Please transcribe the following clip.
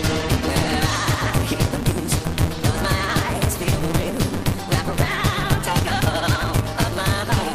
(no speech)